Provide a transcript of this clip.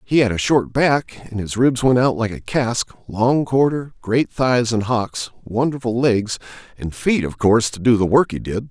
He had a short back, and his ribs went out like a cask, long quarter, great thighs and hocks, wonderful legs, and feet, of course, to do the work he did.